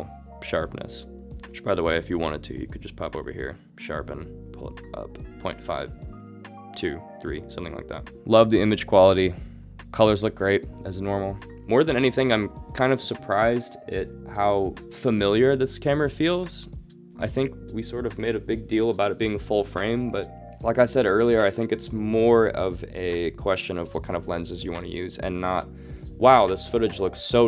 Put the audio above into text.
sharpness, which, by the way, if you wanted to, you could just pop over here, sharpen, pull it up, 0.5, 2, 3, something like that. Love the image quality. Colors look great as normal. More than anything, I'm kind of surprised at how familiar this camera feels. I think we sort of made a big deal about it being full frame, but like I said earlier, I think it's more of a question of what kind of lenses you want to use and not, wow, this footage looks so